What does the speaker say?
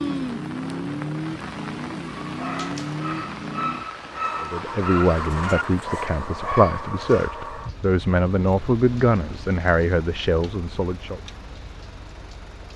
Every wagon that reached the camp with supplies to be searched. Those men of the north were good gunners, and Harry heard the shells and solid shots.